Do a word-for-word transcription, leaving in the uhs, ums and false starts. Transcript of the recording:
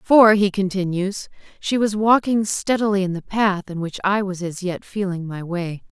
For, he continues, she was walking steadily in the path in which I was as yet feeling my way.